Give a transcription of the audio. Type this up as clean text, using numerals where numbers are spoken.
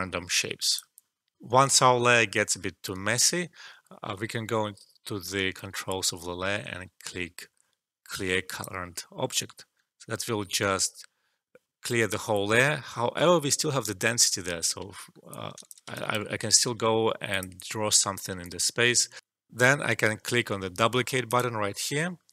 random shapes. Once our layer gets a bit too messy, we can go into the controls of the layer and click Clear Current Object. So that will just clear the whole layer. However, we still have the density there, so I can still go and draw something in the space. Then I can click on the duplicate button right here,